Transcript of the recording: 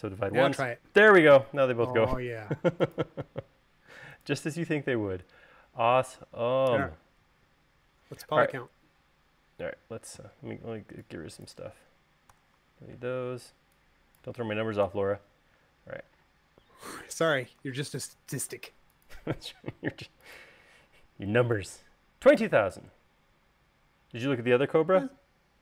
So divide once. Try it. There we go. Now they both go. Oh, yeah. Just as you think they would. Awesome. There. What's the poly count? All right, let me get rid of some stuff. Need those. Don't throw my numbers off, Laura. All right. Sorry, you're just a statistic. Your numbers. 22,000. Did you look at the other Cobra?